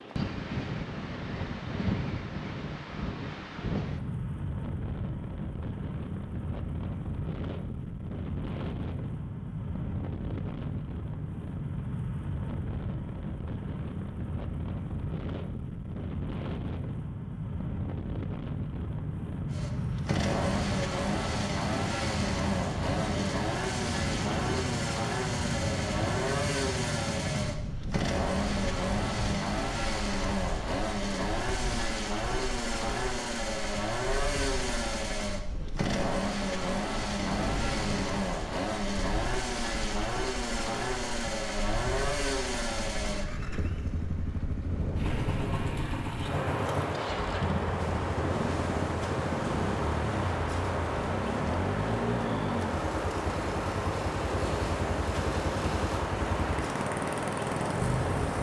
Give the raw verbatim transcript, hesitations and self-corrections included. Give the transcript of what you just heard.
(no speech)